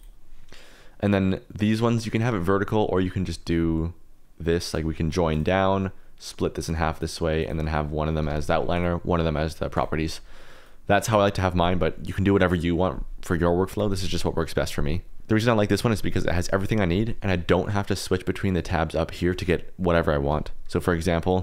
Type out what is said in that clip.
And then these ones, you can have it vertical, or you can just do this, like we can join down, split this in half this way, and then have one of them as the outliner, one of them as the properties. That's how I like to have mine, but you can do whatever you want for your workflow. This is just what works best for me. The reason I like this one is because it has everything I need, and I don't have to switch between the tabs up here to get whatever I want. So for example,